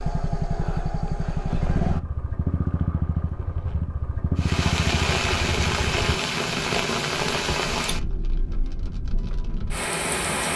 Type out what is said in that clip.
(no speech)